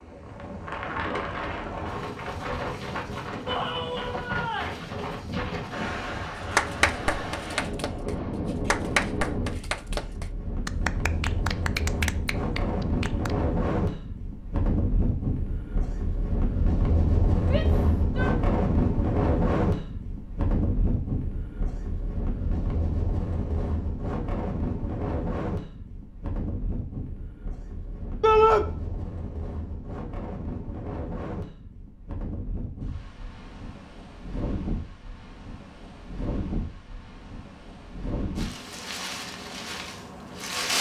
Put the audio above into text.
(no speech)